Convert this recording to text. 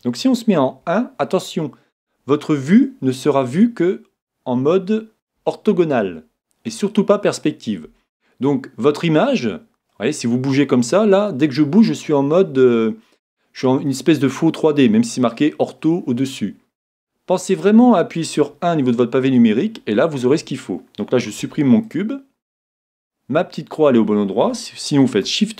Donc si on se met en 1, attention, votre vue ne sera vue que en mode orthogonal et surtout pas perspective. Donc votre image, vous voyez, si vous bougez comme ça, là, dès que je bouge, je suis en mode, je suis en une espèce de faux 3D, même si c'est marqué ortho au-dessus. Pensez vraiment à appuyer sur 1 au niveau de votre pavé numérique, et là, vous aurez ce qu'il faut. Donc là, je supprime mon cube. Ma petite croix, elle est au bon endroit. Sinon, vous faites Shift